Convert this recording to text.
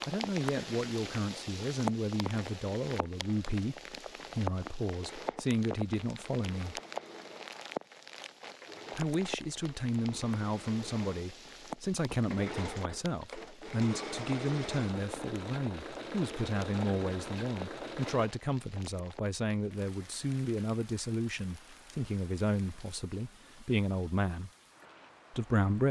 I don't know yet what your currency is and whether you have the dollar or the rupee. Here I paused, seeing that he did not follow me. My wish is to obtain them somehow from somebody, since I cannot make them for myself, and to give in return their full value. He was put out in more ways than one, and tried to comfort himself by saying that there would soon be another dissolution, thinking of his own, possibly, being an old man, of brown bread.